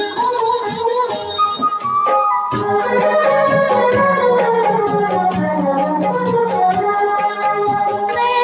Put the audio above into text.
(no speech)